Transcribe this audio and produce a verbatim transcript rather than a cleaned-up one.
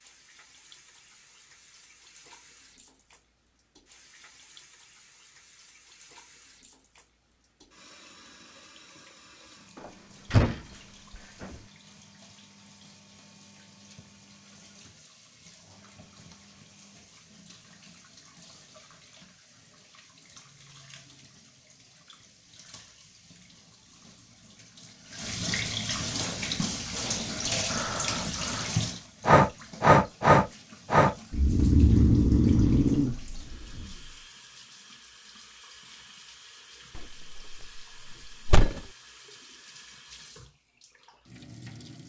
(no speech)